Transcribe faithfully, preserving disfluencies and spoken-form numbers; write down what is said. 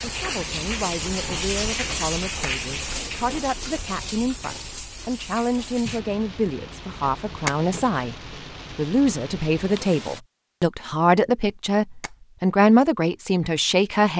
The travel pony, rising at the rear of a column of soldiers, trotted up to the captain in front and challenged him to a game of billiards for half a crown a side, the loser to pay for the table. Looked hard at the picture, and Grandmother Great seemed to shake her head.